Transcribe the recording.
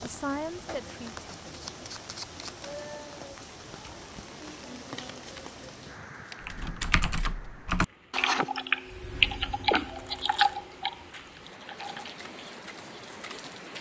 A science that treats